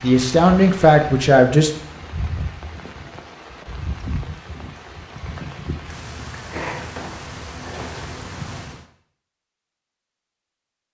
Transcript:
The astounding fact which I've just...